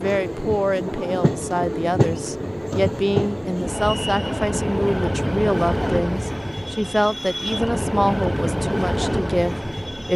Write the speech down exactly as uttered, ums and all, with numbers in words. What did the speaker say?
very poor and pale beside the others. Yet being in the self-sacrificing mood which real love brings, she felt that even a small hope was too much to give.